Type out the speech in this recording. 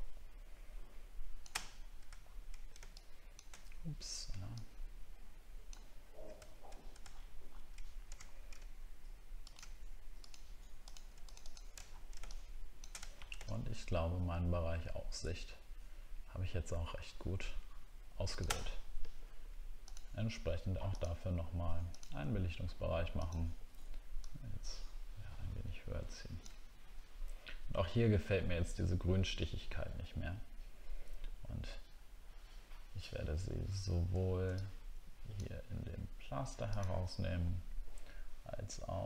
Ups, no. Und ich glaube, mein Bereich Aussicht habe ich jetzt auch recht gut ausgewählt. Entsprechend auch dafür nochmal einen Belichtungsbereich machen. Jetzt ein wenig höher ziehen. Und auch hier gefällt mir jetzt diese Grünstichigkeit nicht mehr. Und ich werde sie sowohl hier in dem Pflaster herausnehmen, als auch